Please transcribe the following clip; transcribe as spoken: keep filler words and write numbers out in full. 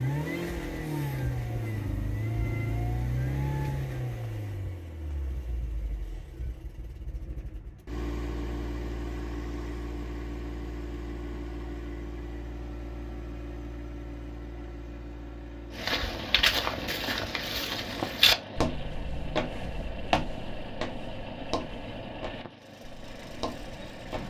(no speech)